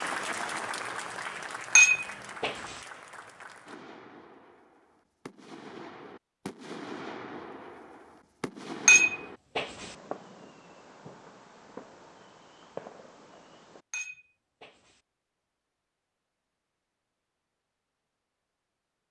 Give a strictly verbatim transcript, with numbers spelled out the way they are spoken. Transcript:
(no speech)